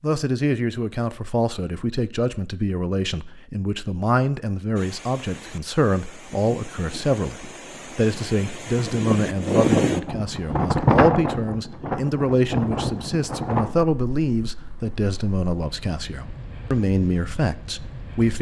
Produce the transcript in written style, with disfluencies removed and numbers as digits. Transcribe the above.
Thus it is easier to account for falsehood if we take judgment to be a relation in which the mind and the various objects concerned all occur severally. That is to say, Desdemona and Loving and Cassio must all be terms in the relation which subsists when Othello believes that Desdemona loves Cassio. Remain mere facts. We